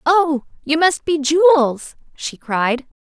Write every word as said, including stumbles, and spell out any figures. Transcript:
"Oh, you must be Jules!" she cried.